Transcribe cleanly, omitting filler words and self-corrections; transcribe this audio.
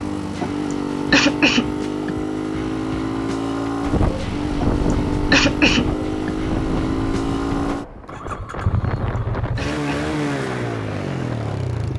(no speech)